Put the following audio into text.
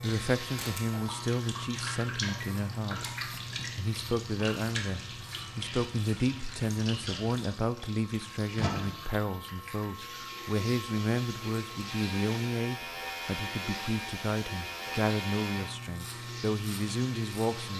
His affection for him was still the chief sentiment in her heart, and he spoke without anger. He spoke in the deep tenderness of one about to leave his treasure amid perils and foes, where his remembered words would be the only aid that he could bequeath to guide him. He gathered no real strength, though he resumed his walks in